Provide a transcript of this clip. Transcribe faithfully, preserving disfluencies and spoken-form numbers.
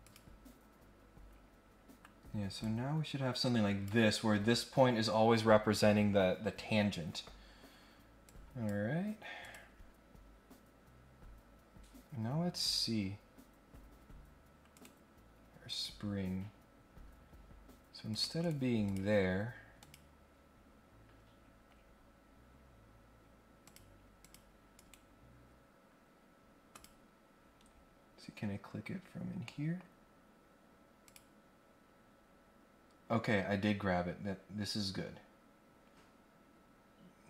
Yeah, so now we should have something like this, where this point is always representing the, the tangent. All right. Now let's see. Our spring. So instead of being there, see, can I click it from in here? Okay, I did grab it. That this is good.